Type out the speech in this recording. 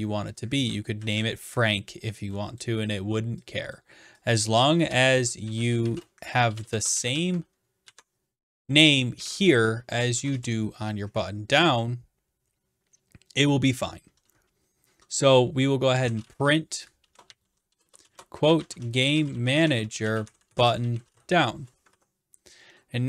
you want it to be. You could name it Frank if you want to, and it wouldn't care. As long as you have the same name here as you do on your button down, it will be fine. So we will go ahead and print quote game manager button down.